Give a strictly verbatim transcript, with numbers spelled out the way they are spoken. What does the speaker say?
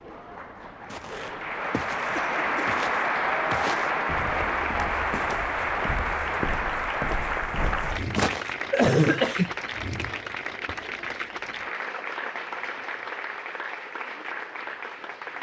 (no speech)